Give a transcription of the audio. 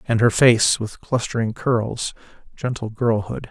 and her face with clustering curls, gentle girlhood.